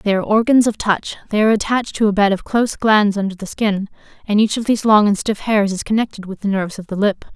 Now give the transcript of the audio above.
They are organs of touch. They are attached to a bed of close glands under the skin, and each of these long and stiff hairs is connected with the nerves of the lip.